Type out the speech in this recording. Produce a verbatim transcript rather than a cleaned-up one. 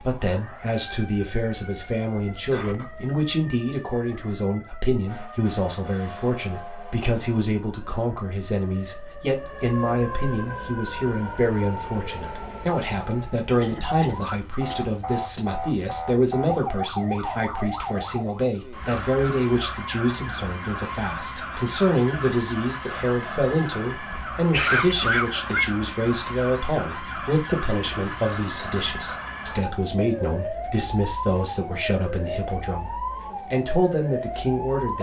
But then, as to the affairs of his family and children, in which indeed, according to his own opinion, he was also very fortunate, because he was able to conquer his enemies, yet, in my opinion, he was herein very unfortunate. Now it happened that during the time of the high priesthood of this Matthias, there was another person made high priest for a single day, that very day which the Jews observed as a fast, concerning the disease that Herod fell into, and the sedition which the Jews raised thereupon, with the punishment of the seditious. His death was made known, dismissed those that were shut up in the hippodrome, and told them that the king ordered them